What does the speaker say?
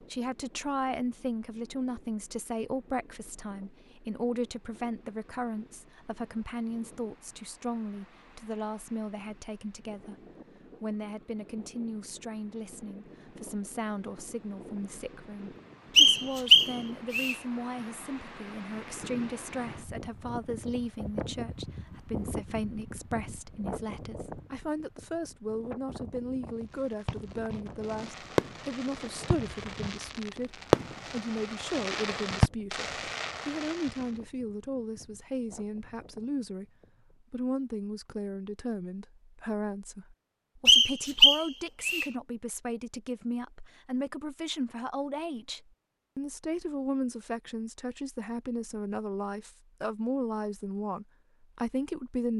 She had to try and think of little nothings to say all breakfast time in order to prevent the recurrence of her companion's thoughts too strongly to the last meal they had taken together, when there had been a continual strained listening for some sound or signal from the sick room. This was, then, the reason why his sympathy in her extreme distress at her father's leaving the church had been so faintly expressed in his letters. I find that the first will would not have been legally good after the burning of the last. It would not have stood if it had been disputed, and you may be sure it would have been disputed. He had only time to feel that all this was hazy and perhaps illusory, but one thing was clear and determined: her answer. What a pity poor old Dixon could not be persuaded to give me up and make a provision for her old age. In the state of a woman's affections touches the happiness of another life, of more lives than one, I think it would be the